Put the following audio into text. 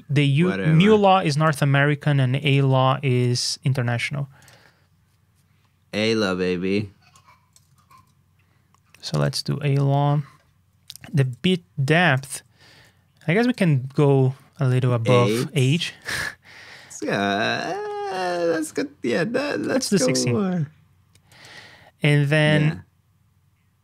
Mu law is North American and A law is international. A law, baby. So let's do A law. The bit depth, I guess we can go a little above 8. Yeah, that's good. Yeah, let's do 16. More. And then